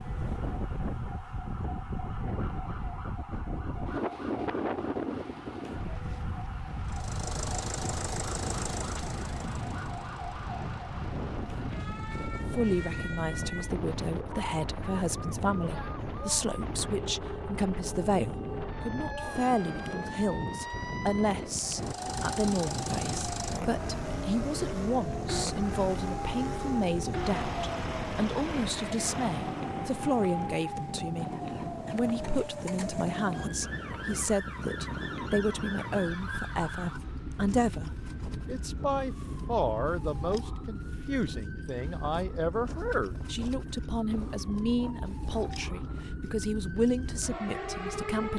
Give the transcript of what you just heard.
Fully recognised her as the widow of the head of her husband's family. The slopes, which encompassed the vale, could not fairly be called hills, unless at the northern face. But he was at once involved in a painful maze of doubt, and almost of dismay, for Florian gave them to me. When he put them into my hands, he said that they were to be my own forever and ever. It's by far the most confusing thing I ever heard. She looked upon him as mean and paltry because he was willing to submit to Mr. Camperdown.